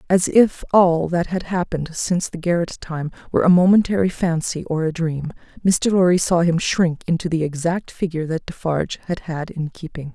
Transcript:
as if all that had happened since the garret time were a momentary fancy or a dream. Mr. Lorry saw him shrink into the exact figure that Defarge had had in keeping.